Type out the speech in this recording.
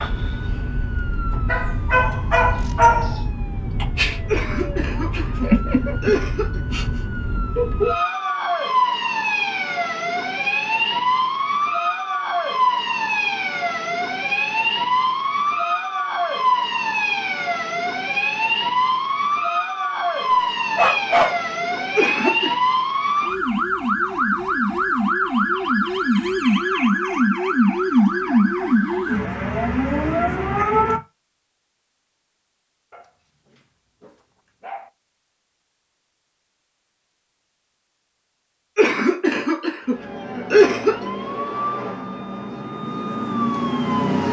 (no speech)